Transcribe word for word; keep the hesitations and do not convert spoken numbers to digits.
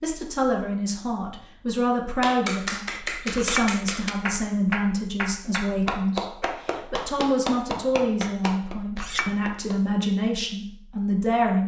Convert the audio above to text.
Mister Tulliver in his heart was rather proud of the fact that his son was to have the same advantages as Wakem's; but Tom was not at all easy on the point, an active imagination, and the daring